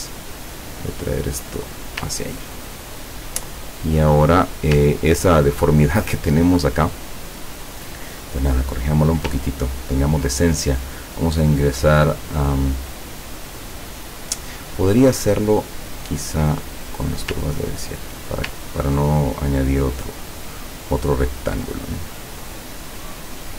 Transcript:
Voy a traer esto hacia ahí. Y ahora esa deformidad que tenemos acá, pues nada, corrijámoslo un poquitito, tengamos decencia. Vamos a ingresar podría hacerlo quizá con las curvas de Bézier para no añadir otro rectángulo, ¿no?